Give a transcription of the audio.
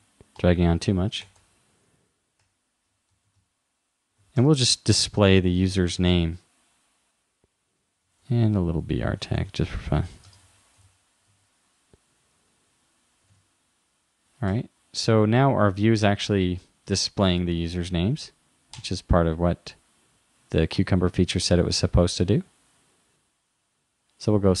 dragging on too much. And we'll just display the user's name and a little BR tag just for fun. All right, so now our view is actually displaying the user's names, which is part of what the Cucumber feature said it was supposed to do. So we'll go